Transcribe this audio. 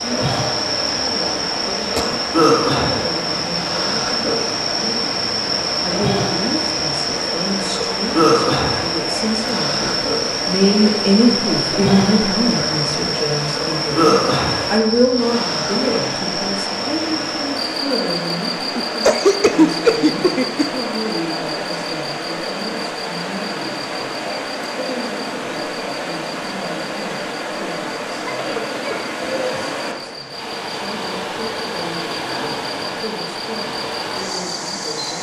Name any proof in my power, Mr. Jones. I will not dare to pass anything further.